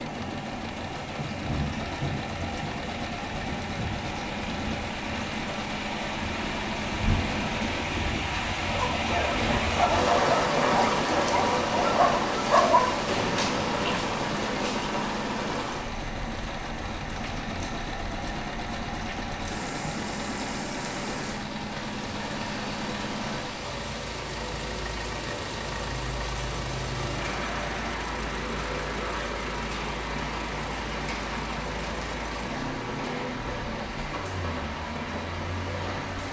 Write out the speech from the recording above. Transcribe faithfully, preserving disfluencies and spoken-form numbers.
(no speech)